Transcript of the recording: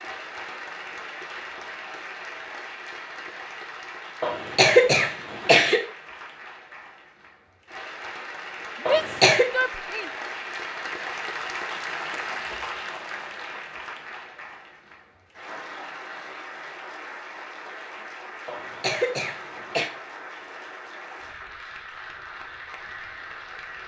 (no speech)